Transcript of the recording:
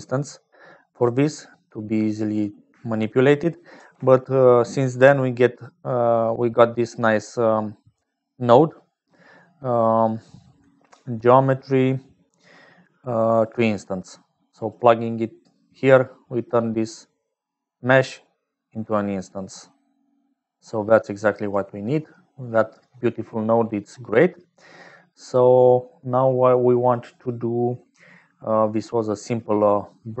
instance for this to be easily manipulated. But since then we got this nice node, geometry to instance. So plugging it here, we turn this mesh into an instance. So that's exactly what we need. That beautiful node, it's great. So now what we want to do, this was a simple